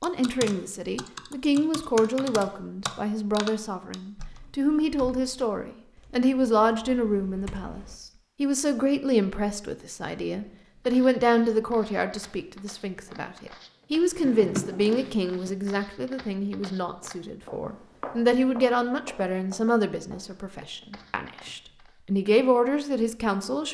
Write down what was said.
On entering the city, the king was cordially welcomed by his brother sovereign, to whom he told his story, and he was lodged in a room in the palace. He was so greatly impressed with this idea that he went down to the courtyard to speak to the Sphinx about it. He was convinced that being a king was exactly the thing he was not suited for, and that he would get on much better in some other business or profession. Vanished. And he gave orders that his council